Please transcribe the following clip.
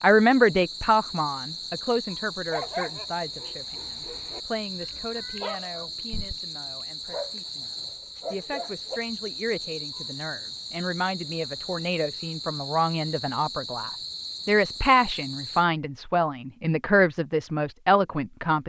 I remember Dave Pachman, a close interpreter of certain sides of Chopin, playing this coda piano, pianissimo, and prestissimo. The effect was strangely irritating to the nerves, and reminded me of a tornado seen from the wrong end of an opera glass. There is passion, refined and swelling, in the curves of this most eloquent composition.